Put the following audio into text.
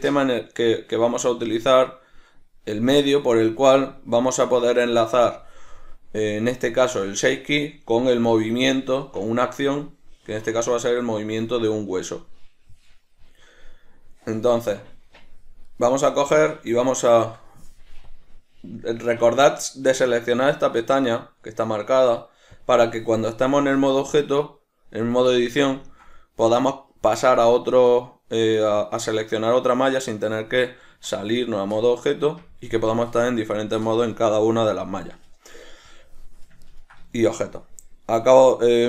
sistema en el que vamos a utilizar el medio por el cual vamos a poder enlazar, en este caso el shape key, con el movimiento, con una acción, que en este caso va a ser el movimiento de un hueso. Entonces, vamos a coger y vamos a recordar de seleccionar esta pestaña que está marcada para que cuando estemos en el modo objeto, en el modo edición, podamos pasar a otro, a seleccionar otra malla sin tener que salirnos a modo objeto y que podamos estar en diferentes modos en cada una de las mallas y objetos.